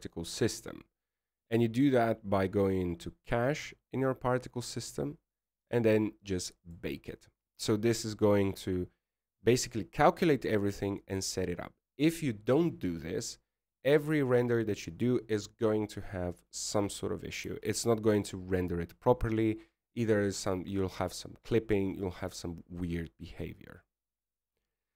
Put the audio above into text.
particle system. And you do that by going into cache in your particle system and then just bake it. So this is going to basically calculate everything and set it up. If you don't do this, every render that you do is going to have some sort of issue. It's not going to render it properly. Either you'll have some clipping, you'll have some weird behavior.